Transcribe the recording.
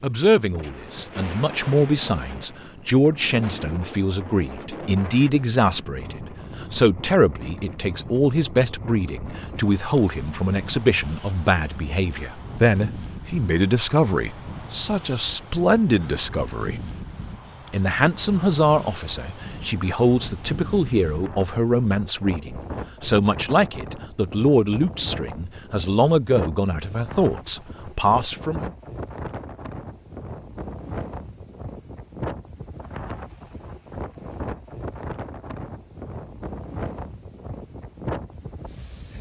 Observing all this, and much more besides, George Shenstone feels aggrieved, indeed exasperated, so terribly it takes all his best breeding to withhold him from an exhibition of bad behavior. Then he made a discovery. Such a splendid discovery. In the handsome hussar officer, she beholds the typical hero of her romance reading, so much like it that Lord Lutestring has long ago gone out of her thoughts, passed from...